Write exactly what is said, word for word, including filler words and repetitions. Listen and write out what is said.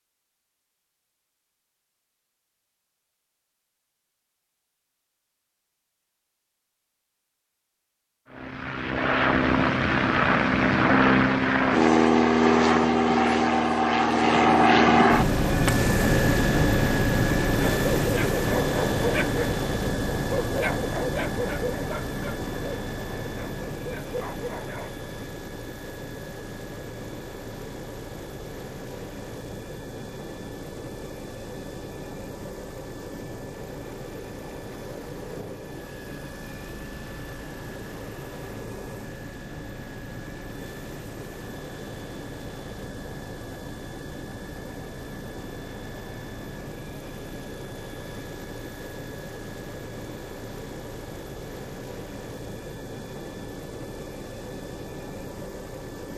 (no speech)